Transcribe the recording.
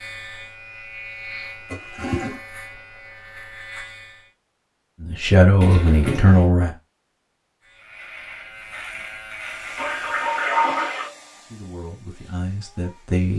In the shadow of an eternal wrath. See the world with the eyes that they